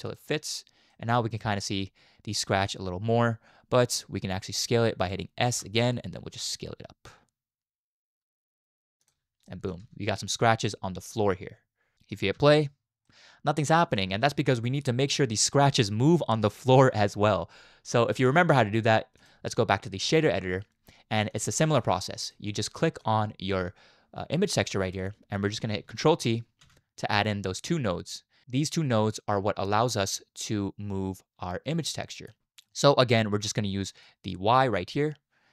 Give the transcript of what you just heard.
till it fits. And now we can kind of see the scratch a little more, but we can actually scale it by hitting S again, and then we'll just scale it up. And boom, we got some scratches on the floor here. If you hit play, nothing's happening. And that's because we need to make sure these scratches move on the floor as well. So if you remember how to do that, let's go back to the shader editor. And it's a similar process. You just click on your image texture right here, and we're just going to hit Control-T to add in those 2 nodes. These 2 nodes are what allows us to move our image texture. So again, we're just going to use the Y right here,